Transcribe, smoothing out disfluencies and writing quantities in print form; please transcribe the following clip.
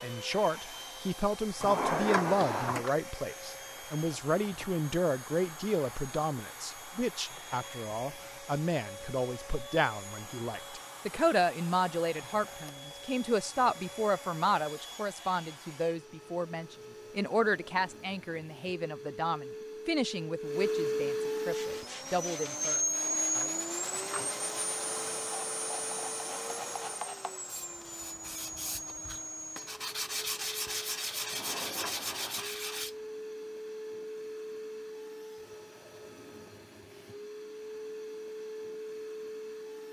In short, he felt himself to be in love in the right place, and was ready to endure a great deal of predominance, which, after all, a man could always put down when he liked. The coda, in modulated harp tones, came to a stop before a fermata which corresponded to those before mentioned, in order to cast anchor in the haven of the dominant, finishing with witches' dancing triplets, doubled in third.